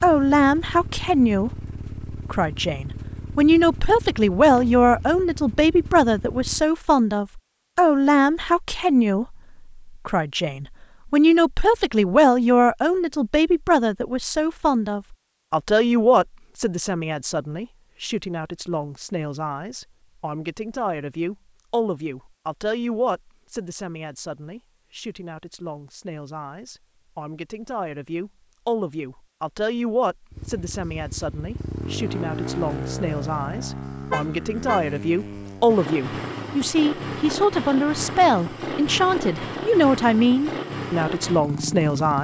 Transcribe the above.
"Oh, Lamb, how can you?" cried Jane, "when you know perfectly well you're our own little baby brother that we're so fond of." "Oh, Lamb, how can you?" cried Jane, "when you know perfectly well you're our own little baby brother that we're so fond of." "I'll tell you what," said the Psammead suddenly, shooting out its long snail's eyes, "I'm getting tired of you, all of you. I'll tell you what," said the Psammead suddenly, shooting out its long snail's eyes, "I'm getting tired of you, all of you. I'll tell you what," said the Psammead suddenly, shooting out its long snail's eyes, "I'm getting tired of you, all of you." "You see, he's sort of under a spell, enchanted, you know what I mean," out its long snail's eyes.